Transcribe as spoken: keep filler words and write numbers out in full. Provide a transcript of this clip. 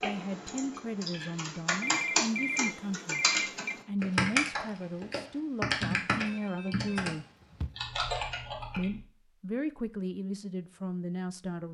I had ten creditors on the diamonds in different countries, and an immense capital still locked up in their other jewellery. Then, very quickly elicited from the now startled